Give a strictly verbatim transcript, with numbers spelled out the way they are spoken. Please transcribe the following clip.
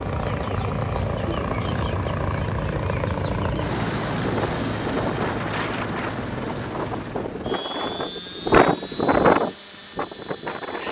(no speech)